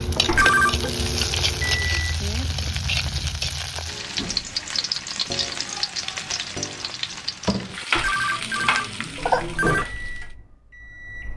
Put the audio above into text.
(no speech)